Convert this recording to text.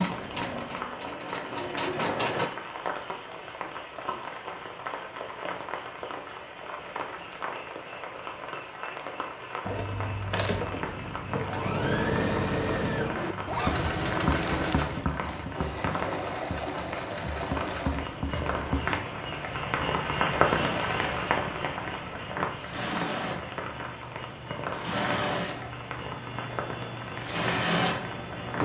(no speech)